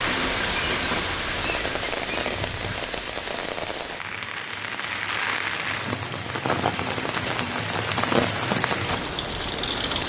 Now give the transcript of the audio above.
(no speech)